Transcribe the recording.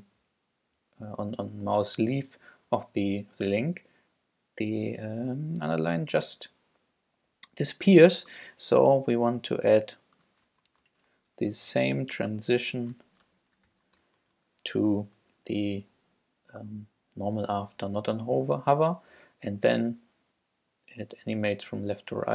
mouse leave of the link, the underline just disappears. So we want to add the same transition to the normal after not on hover, and then it animates from left to right.